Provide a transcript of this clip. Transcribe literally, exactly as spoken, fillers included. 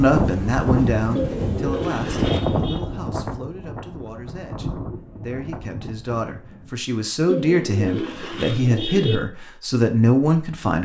up and that one down, till at last a little house floated up to the water's edge. There he kept his daughter, for she was so dear to him that he had hid her so that no one could find